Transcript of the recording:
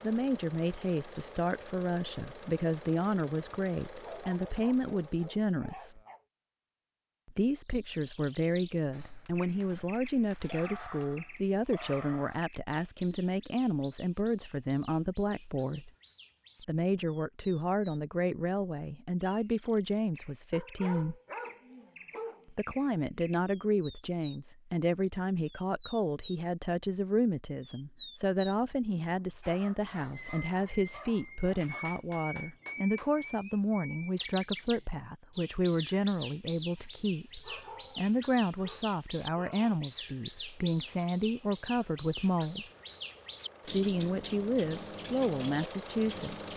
The Major made haste to start for Russia, because the honor was great and the payment would be generous. These pictures were very good, and when he was large enough to go to school, the other children were apt to ask him to make animals and birds for them on the blackboard. The Major worked too hard on the great railway and died before James was 15. The climate did not agree with James, and every time he caught cold he had touches of rheumatism, so that often he had to stay in the house and have his feet put in hot water. In the course of the morning we struck a footpath, which we were generally able to keep, and the ground was soft to our animals' feet, being sandy or covered with mold. The city in which he lives, Lowell, Massachusetts,